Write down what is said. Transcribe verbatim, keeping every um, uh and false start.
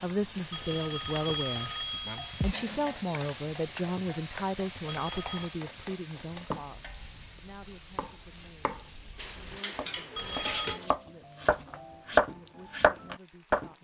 Of this Missus Dale was well aware, and she felt, moreover, that John was entitled to an opportunity of pleading his own cause. Now the attempt had been made. The words had been poured from his lips, speaking of which could never be forgotten.